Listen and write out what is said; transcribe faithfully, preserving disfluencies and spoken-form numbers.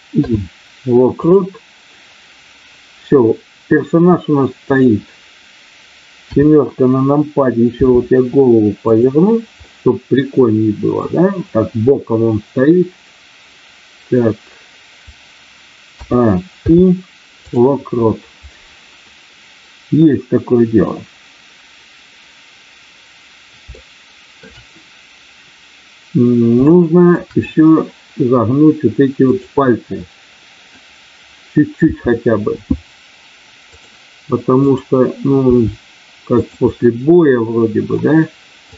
Вот крут. Все, персонаж у нас стоит. Семерка на нампаде. Еще вот я голову поверну, чтобы прикольнее было, да? Так, боком он стоит. Так. А, и локрот. Есть такое дело. Нужно еще загнуть вот эти вот пальцы. Чуть-чуть хотя бы. Потому что, ну, как после боя вроде бы, да?